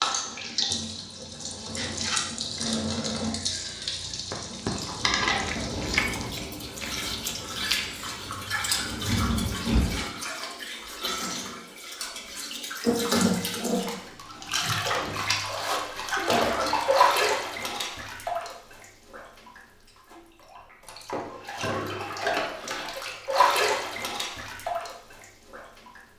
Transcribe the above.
(no speech)